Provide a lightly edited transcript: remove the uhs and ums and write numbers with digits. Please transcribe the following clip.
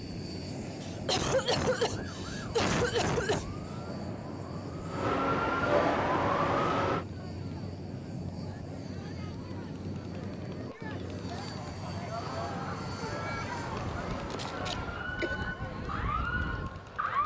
(no speech)